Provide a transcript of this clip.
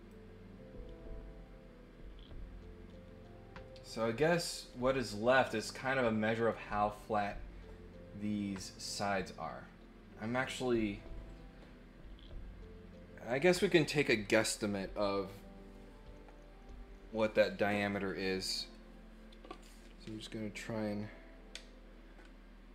So I guess what is left is kind of a measure of how flat these sides are. I guess we can take a guesstimate of what that diameter is. So I'm just going to try and